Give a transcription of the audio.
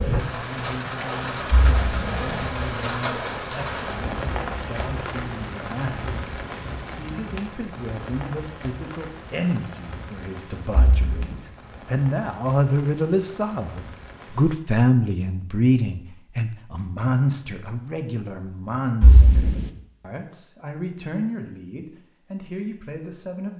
Succeeded in preserving the physical energy for his departure rates. And now the riddle is solved. Good family and breeding, and a monster, a regular monster. Hearts, I return your lead, and here you play the 7 of